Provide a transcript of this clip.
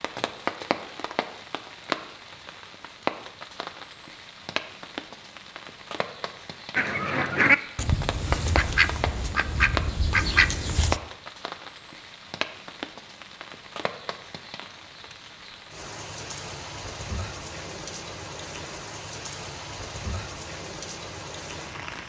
(no speech)